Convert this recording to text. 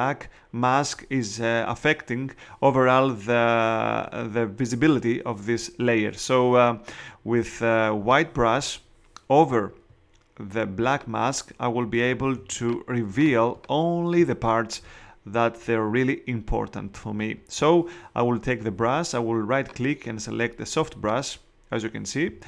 mask is affecting overall the visibility of this layer. So with white brush over the black mask, I will be able to reveal only the parts that they're really important for me. So I will take the brush, I will right click and select the soft brush, as you can see,